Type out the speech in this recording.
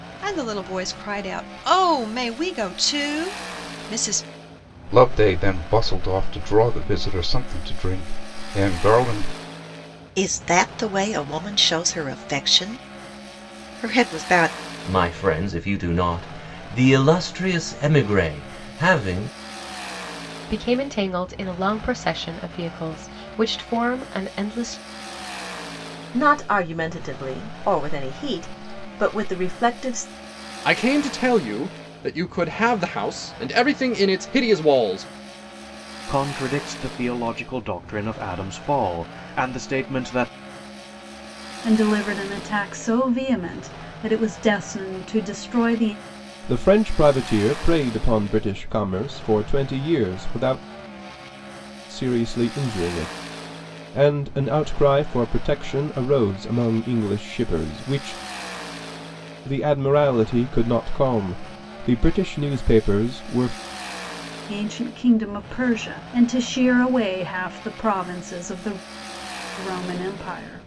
And the little boys cried out, "Oh, may we go too?" Mrs. Loveday then bustled off to draw the visitor something to drink, and Garland... "Is that the way a woman shows her affection?" Her head was bowed. "My friends, if you do not, the illustrious émigré, having..." became entangled in a long procession of vehicles, which form an endless... Not argumentatively, or with any heat, but with the reflective... "I came to tell you that you could have the house and everything in its hideous walls." Contradicts the theological doctrine of Adam's fall, and the statement that... and delivered an attack so vehement that it was destined to destroy the... The French privateer preyed upon British commerce for 20 years without seriously injuring it, and an outcry for protection arose among English shippers, which the Admiralty could not calm. The British newspapers were the ancient kingdom of Persia, and to shear away half the provinces of the Roman Empire.